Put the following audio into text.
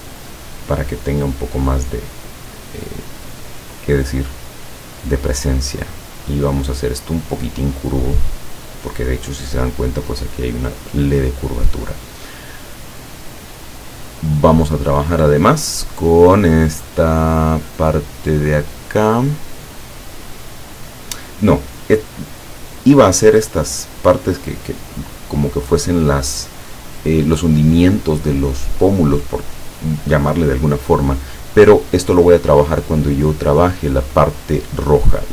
para que tenga un poco más de de presencia. Y vamos a hacer esto un poquitín curvo, porque de hecho, si se dan cuenta, pues aquí hay una leve curvatura. Vamos a trabajar además con esta parte de acá. No, iba a hacer estas partes que como que fuesen los hundimientos de los pómulos, por llamarle de alguna forma, pero esto lo voy a trabajar cuando yo trabaje la parte roja.